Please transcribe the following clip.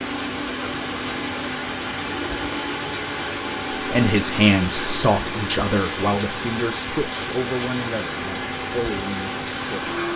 And his hands sought each other while the fingers twitched over one another like billowing soot.